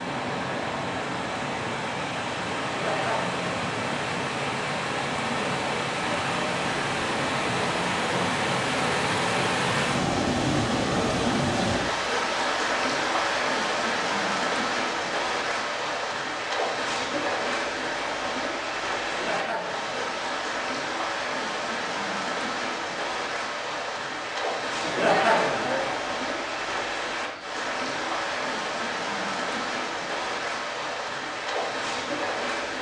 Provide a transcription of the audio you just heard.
(no speech)